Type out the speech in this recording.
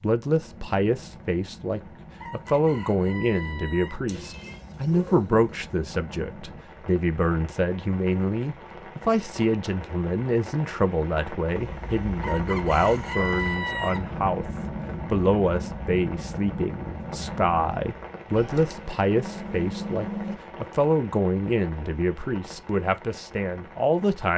bloodless, pious face like a fellow going in to be a priest. I never broached the subject, Davy Byrne said humanely. If I see a gentleman is in trouble that way, hidden under wild ferns on heath, below us bay sleeping, sky, bloodless, pious face like a fellow going in to be a priest, would have to stand all the time